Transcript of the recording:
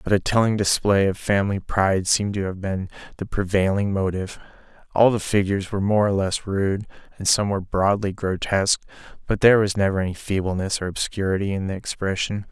but a telling display of family pride seemed to have been the prevailing motive. All the figures were more or less rude, and some were broadly grotesque, but there was never any feebleness or obscurity in the expression.